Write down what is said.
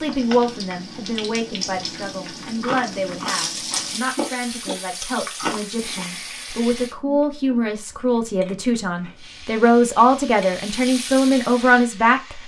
Sleeping wolf in them had been awakened by the struggle, and blood they would have, not frantically like Celts or Egyptians, but with the cool, humorous cruelty of the Teuton. They rose all together, and turning Philemon over on his back,